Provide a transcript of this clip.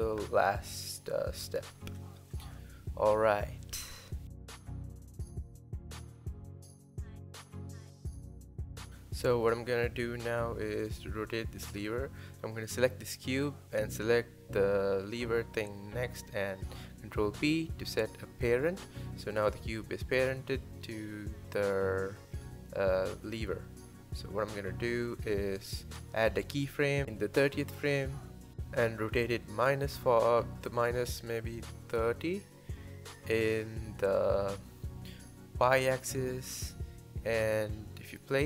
the last step. Alright. So what I'm gonna do now is to rotate this lever. I'm gonna select this cube and select the lever thing next and Control P to set a parent. So now the cube is parented to the lever. So what I'm gonna do is add a keyframe in the 30th frame and rotate it minus maybe 30 in the y-axis, and if you play